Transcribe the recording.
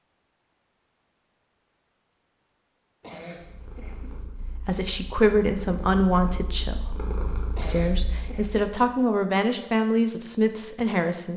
as if she quivered in some unwanted chill. Upstairs, instead of talking over vanished families of Smiths and Harrisons,